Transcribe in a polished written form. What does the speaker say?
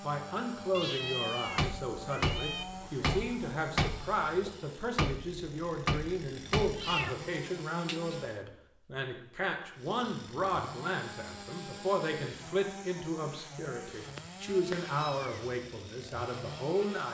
By unclosing your eyes so suddenly, you seem to have surprised the personages of your dream in full convocation round your bed, and catch one broad glance at them before they can flit into obscurity, choose an hour of wakefulness out of the whole night.